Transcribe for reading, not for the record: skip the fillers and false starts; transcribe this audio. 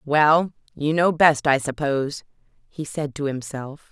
"Well, you know best, I suppose," he said to himself.